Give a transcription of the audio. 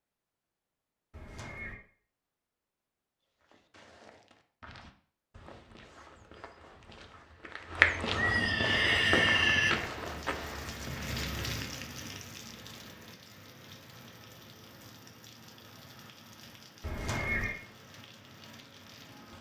(no speech)